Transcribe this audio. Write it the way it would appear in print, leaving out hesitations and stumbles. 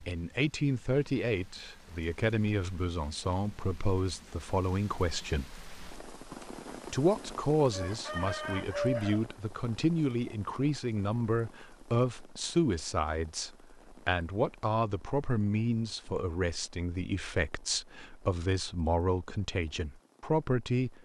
In 1838, the Academy of Besançon proposed the following question. To what causes must we attribute the continually increasing number of suicides, and what are the proper means for arresting the effects of this moral contagion? Property